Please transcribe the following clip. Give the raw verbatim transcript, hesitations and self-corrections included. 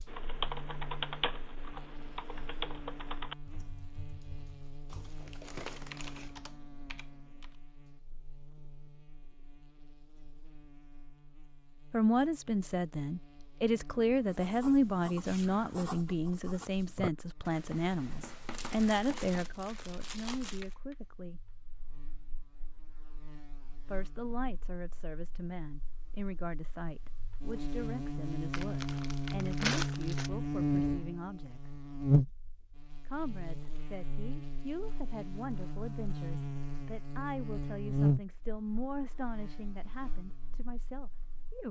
From what has been said then, it is clear that the heavenly bodies are not living beings in the same sense as plants and animals, and that if they are called so, it can only be equivocally. First, the lights are of service to man, in regard to sight, which directs him in his work, and is most useful for perceiving objects. "Comrades," said he, "you have had wonderful adventures, but I will tell you something still more astonishing that happened to myself.